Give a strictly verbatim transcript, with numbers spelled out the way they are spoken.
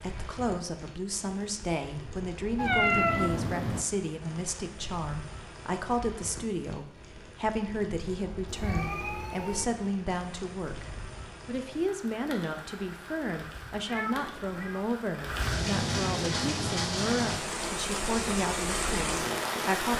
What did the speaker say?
At the close of a blue summer's day, when the dreamy golden haze wrapped the city in a mystic charm, I called at the studio, having heard that he had returned, and was settling down to work. But if he is man enough to be firm, I shall not throw him over, not for all the heat, Senora. And she poured me out a liqueur. I caught